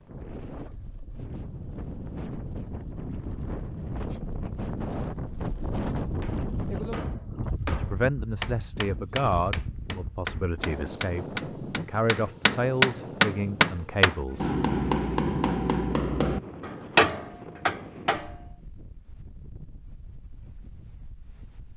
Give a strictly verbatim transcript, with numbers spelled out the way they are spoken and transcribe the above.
To prevent the necessity of a guard, or the possibility of escape, carried off the sails, rigging, and cables.